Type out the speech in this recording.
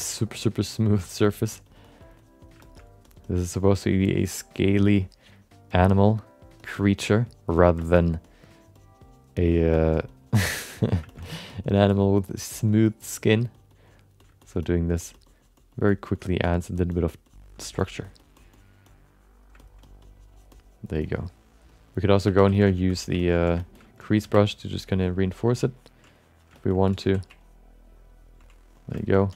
super smooth surface. This is supposed to be a scaly animal creature rather than a an animal with smooth skin. So doing this very quickly adds a little bit of structure. There you go. We could also go in here, use the crease brush to just kind of reinforce it if we want to. There you go.